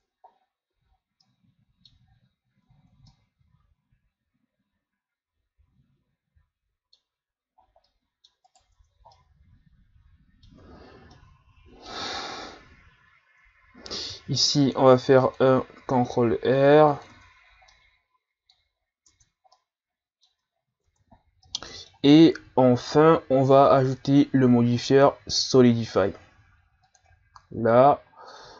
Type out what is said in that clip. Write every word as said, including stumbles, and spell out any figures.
Ici, on va faire un contrôle R. Et enfin, on va ajouter le modifier Solidify. Là,